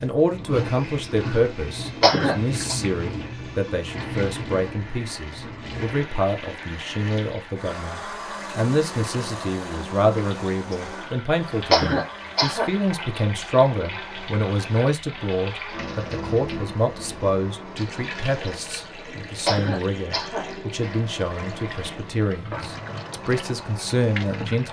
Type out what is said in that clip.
In order to accomplish their purpose, it was necessary that they should first break in pieces every part of the machinery of the government, and this necessity was rather agreeable than painful to him. His feelings became stronger when it was noised abroad that the court was not disposed to treat Papists with the same rigour which had been shown to Presbyterians. Expressed his concern that